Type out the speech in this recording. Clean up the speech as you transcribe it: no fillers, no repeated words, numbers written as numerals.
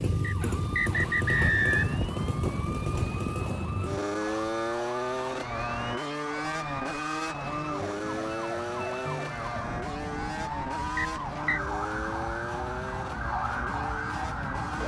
(no speech)